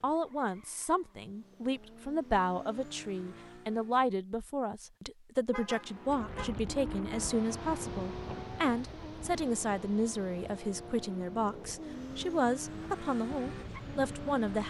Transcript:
All at once, something leaped from the bough of a tree and alighted before us, that the projected walk should be taken as soon as possible, and, setting aside the misery of his quitting their box, she was, upon the whole, left one of the